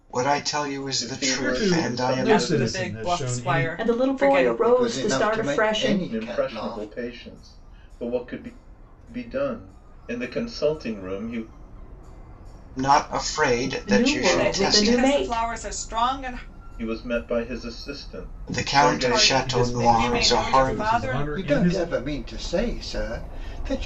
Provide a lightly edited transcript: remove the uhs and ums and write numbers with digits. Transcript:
What I tell you is the truth, and I am the big bluff squire. And the little boy arose to start afresh and impressionable patience. But what could be done? In the consulting room, you... Not afraid that you should test it. Because the flowers are strong and... He was met by his assistant. The Count of Chateau Noir is a hard... You don't ever mean to say, sir, that